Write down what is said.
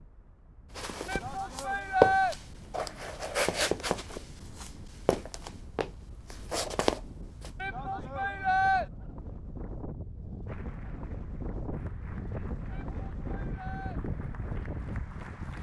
(no speech)